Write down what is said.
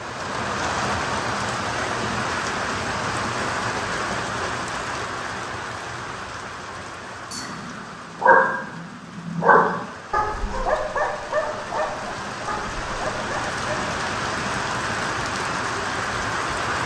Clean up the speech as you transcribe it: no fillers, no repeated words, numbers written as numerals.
(no speech)